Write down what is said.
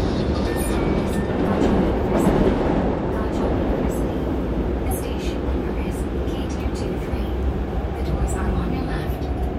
(no speech)